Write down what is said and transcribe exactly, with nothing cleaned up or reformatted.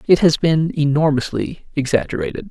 it has been enormously exaggerated.